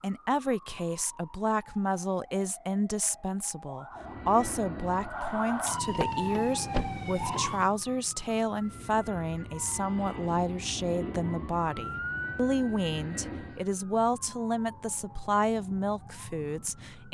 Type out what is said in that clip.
In every case, a black muzzle is indispensable. Also, black points to the ears, with trousers, tail, and feathering a somewhat lighter shade than the body. Newly weaned, it is well to limit the supply of milk foods